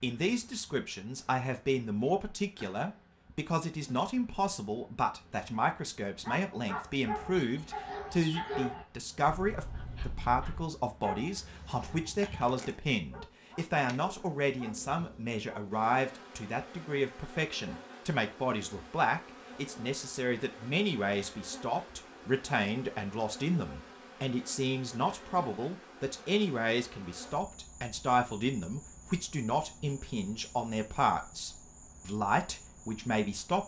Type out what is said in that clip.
In these descriptions I have been the more particular, because it is not impossible but that microscopes may at length be improved to the discovery of the particles of bodies on which their colours depend, if they are not already in some measure arrived to that degree of perfection. To make bodies look black, it's necessary that many rays be stopped, retained, and lost in them, and it seems not probable that any rays can be stopped and stifled in them which do not impinge on their parts. Light, which may be stopped